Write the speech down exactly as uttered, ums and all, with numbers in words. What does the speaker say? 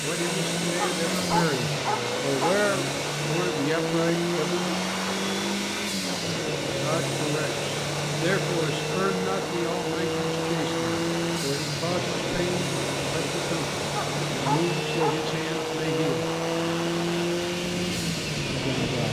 What did you say? Never heard. Or where were the upright not correct? Therefore, spurn not the Almighty's chastening, for it causes pain but to comfort, and moves where his hands may heal.